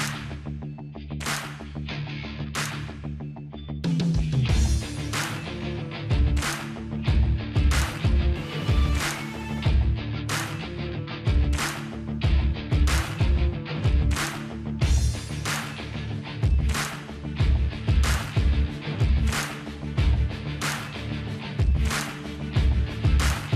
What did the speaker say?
(no speech)